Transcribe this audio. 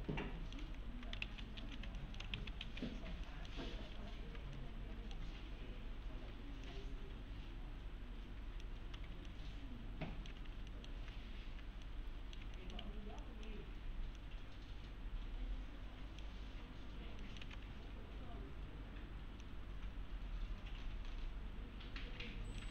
(no speech)